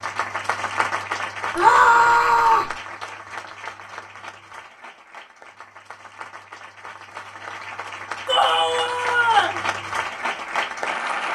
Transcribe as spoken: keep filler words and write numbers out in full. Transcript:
Ah! Go!